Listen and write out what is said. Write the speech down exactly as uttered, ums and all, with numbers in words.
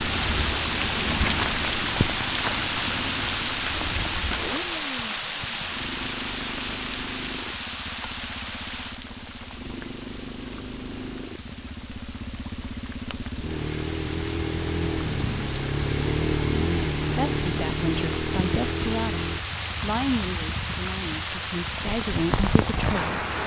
Best of That Winter by Desperado. Lying in wait for the miners who came staggering over the trail